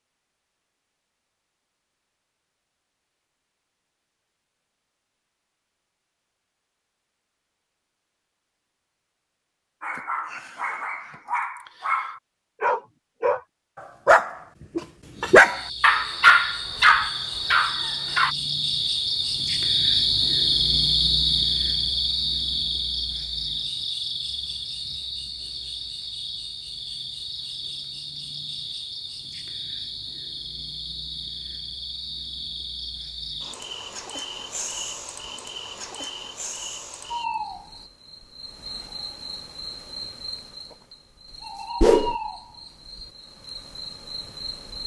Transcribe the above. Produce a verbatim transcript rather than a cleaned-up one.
(no speech)